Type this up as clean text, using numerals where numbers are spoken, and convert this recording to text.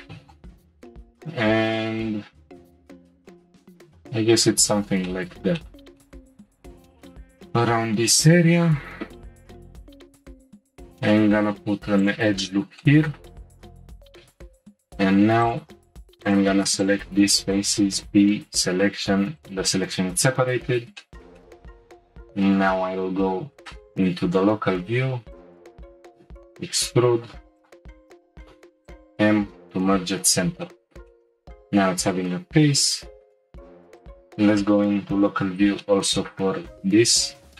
And I guess it's something like that around this area. I'm gonna put an edge loop here, and now I'm gonna select these faces, P selection, the selection is separated. Now I will go into the local view, extrude, M to merge at center. Now it's having a face. Let's go into local view also for this